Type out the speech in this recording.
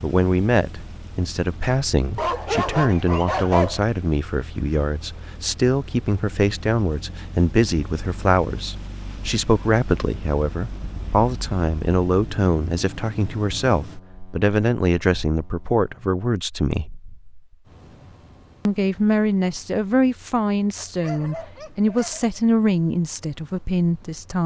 But when we met, instead of passing, she turned and walked alongside of me for a few yards, still keeping her face downwards and busied with her flowers. She spoke rapidly, however, all the time in a low tone as if talking to herself, but evidently addressing the purport of her words to me. Gave Mary Nestor a very fine stone, and it was set in a ring instead of a pin this time.